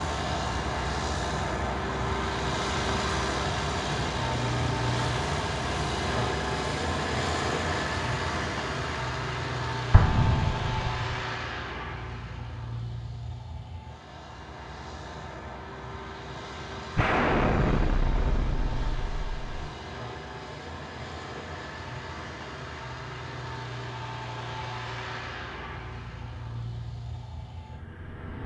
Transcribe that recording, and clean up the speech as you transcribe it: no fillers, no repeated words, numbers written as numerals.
(no speech)